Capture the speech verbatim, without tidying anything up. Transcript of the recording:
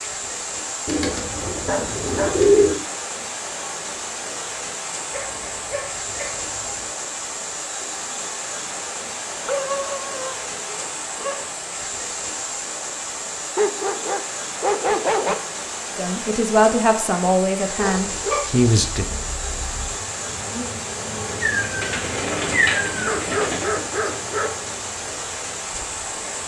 It is well to have some always at hand. He was dead.